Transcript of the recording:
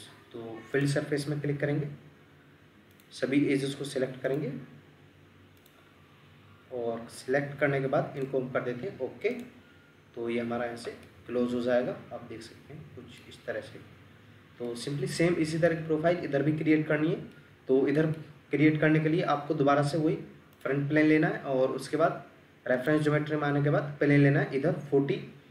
तो fill surface में click करेंगे, सभी एजेस को सिलेक्ट करेंगे और सिलेक्ट करने के बाद इनको हम कर देते हैं ओके। तो ये हमारा यहाँ से क्लोज हो जाएगा, आप देख सकते हैं कुछ इस तरह से। तो सिंपली सेम इसी तरह की प्रोफाइल इधर भी क्रिएट करनी है। तो इधर क्रिएट करने के लिए आपको दोबारा से वही फ्रंट प्लेन लेना है और उसके बाद रेफरेंस ज्योमेट्री में आने के बाद प्लेन लेना है इधर 40